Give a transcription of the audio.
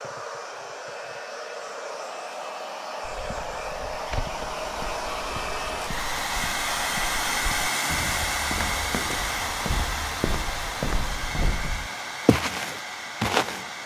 (no speech)